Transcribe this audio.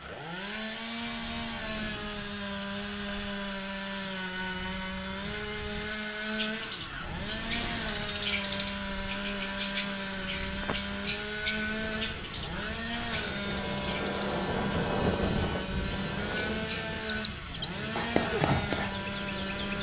(no speech)